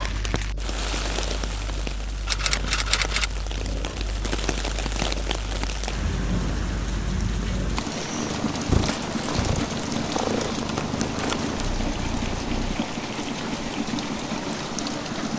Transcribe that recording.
(no speech)